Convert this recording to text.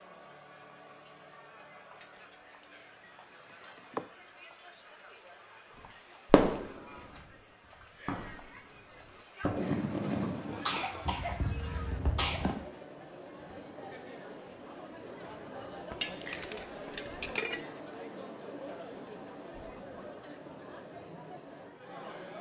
(no speech)